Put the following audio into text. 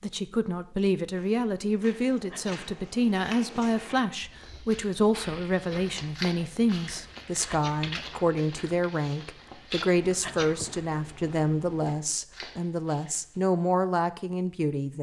That she could not believe it a reality revealed itself to Bettina as by a flash, which was also a revelation of many things. The sky, according to their rank, the greatest first, and after them the less, and the less, no more lacking in beauty than